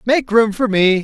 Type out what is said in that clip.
Make room for me.